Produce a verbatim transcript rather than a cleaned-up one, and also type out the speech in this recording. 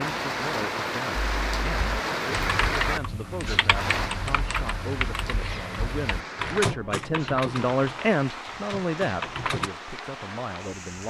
To the Photograph, Tom shot over the finish line, a winner, richer by ten thousand dollars, and not only that, but he has picked up a mile that had been lost.